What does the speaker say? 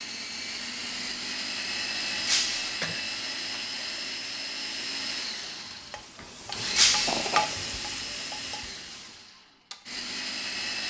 (no speech)